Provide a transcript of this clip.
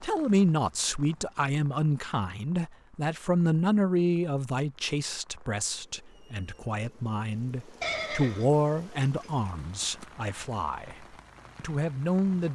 Tell me not, sweet, I am unkind, that from the nunnery of thy chaste breast and quiet mind, to war and arms I fly, to have known the